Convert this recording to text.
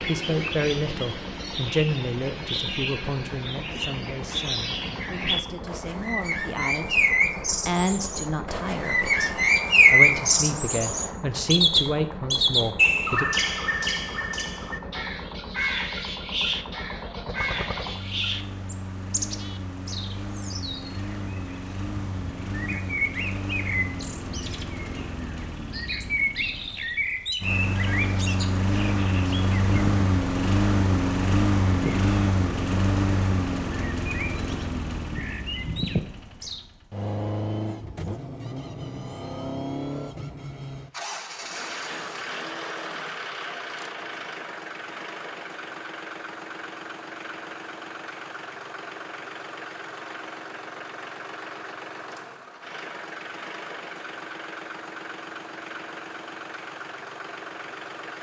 He spoke very little, and genuinely looked as if he were pondering next Sunday's sermon. Requested to say more, he added, and did not tire of it. I went to sleep again, and seemed to wake once more with a